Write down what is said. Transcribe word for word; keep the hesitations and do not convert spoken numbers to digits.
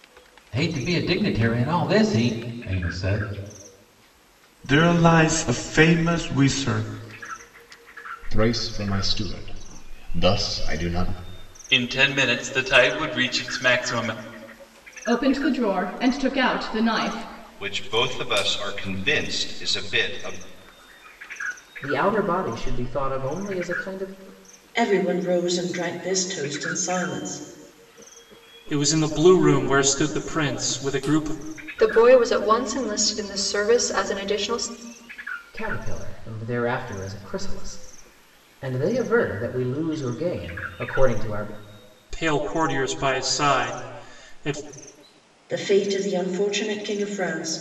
Hate to be a dignitary in all this heat, Amos said. There lies a famous wizard. Thrice for my steward. Thus I do not... In ten minutes the tide would reach its maximum. Opened the drawer and took out the knife. Which both of us are convinced is a bit of... The outer body should be thought of only as a kind of... Everyone rose and drank this toast in silence. It was in the blue room where stood the prince, with a group of... The boy was at once enlisted in the service as an additional... Caterpillar, and thereafter as a chrysalis. And they aver that we lose or gain, according to our... Pale courtiers by his side. If... The fate of the unfortunate King of France